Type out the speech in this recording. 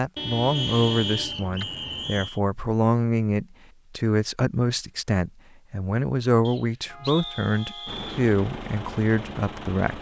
long over this one, therefore prolonging it to its utmost extent, and when it was over we both turned to and cleared up the wreck.